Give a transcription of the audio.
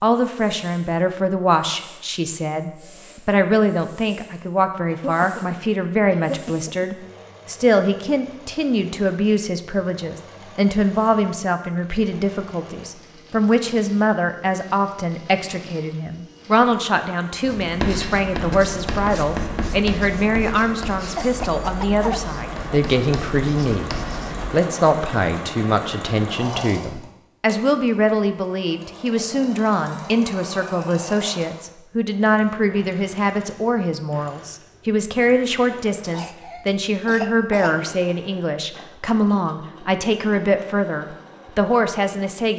"All the fresher and better for the wash," she said. "But I really don't think I could walk very far. My feet are very much blistered." Still he continued to abuse his privileges, and to involve himself in repeated difficulties, from which his mother as often extricated him. Ronald shot down 2 men who sprang at the horse's bridle, and he heard Mary Armstrong's pistol on the other side. "They're getting pretty near. Let's not pay too much attention to them." As will be readily believed, he was soon drawn into a circle of associates who did not improve either his habits or his morals. He was carried a short distance, then she heard her bearer say in English, "Come along, I take her a bit further. The horse has an assegai